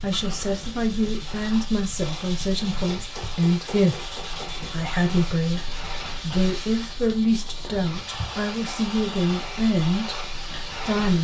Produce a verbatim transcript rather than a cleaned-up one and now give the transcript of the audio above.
I shall satisfy you and myself on certain points, and if I have your brain, there is the least doubt I will see you again, and finally